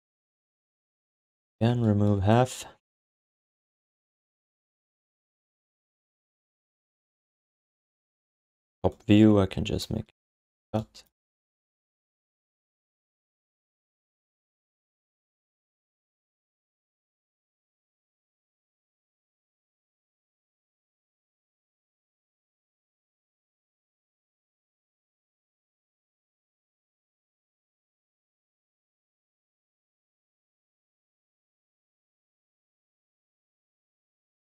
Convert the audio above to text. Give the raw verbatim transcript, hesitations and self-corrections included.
Again, remove half. Top view, I can just make a cut.